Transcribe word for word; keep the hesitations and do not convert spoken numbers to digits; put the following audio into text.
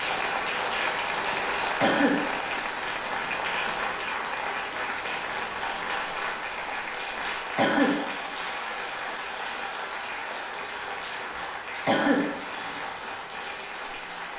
(no speech)